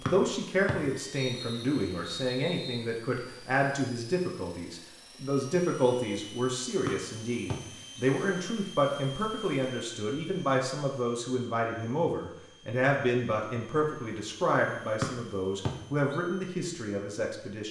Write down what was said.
Though she carefully abstained from doing or saying anything that could add to his difficulties, those difficulties were serious indeed. They were in truth but imperfectly understood even by some of those who invited him over, and have been but imperfectly described by some of those who have written the history of his expedition.